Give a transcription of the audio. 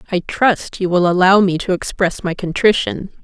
I trust you will allow me to express my contrition.